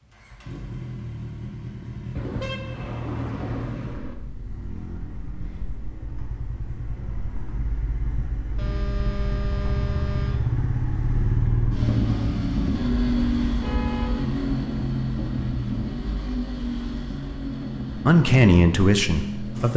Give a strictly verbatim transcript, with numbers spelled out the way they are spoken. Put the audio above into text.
Uncanny Intuition, a